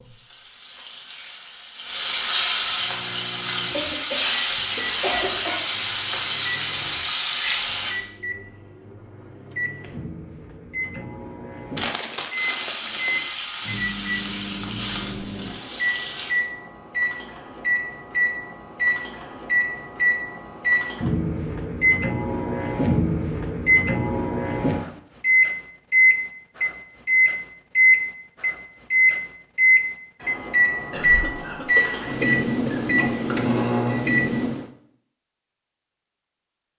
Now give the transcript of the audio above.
(no speech)